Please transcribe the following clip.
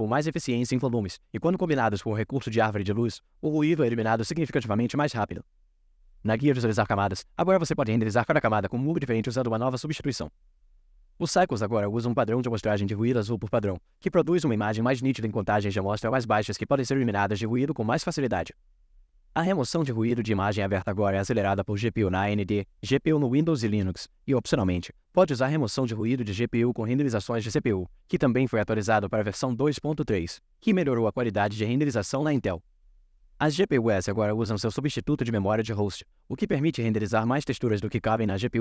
com mais eficiência em volumes, e quando combinados com o recurso de árvore de luz, o ruído é eliminado significativamente mais rápido. Na guia Visualizar Camadas, agora você pode renderizar cada camada com um move diferente usando uma nova substituição. O Cycles agora usa um padrão de amostragem de ruído azul por padrão, que produz uma imagem mais nítida em contagens de amostra mais baixas que podem ser eliminadas de ruído com mais facilidade. A remoção de ruído de imagem aberta agora é acelerada por GPU na AMD, GPU no Windows e Linux, e opcionalmente, pode usar remoção de ruído de GPU com renderizações de CPU, que também foi atualizado para a versão 2.3, que melhorou a qualidade de renderização na Intel. As GPUs agora usam seu substituto de memória de host, o que permite renderizar mais texturas do que cabem na GPU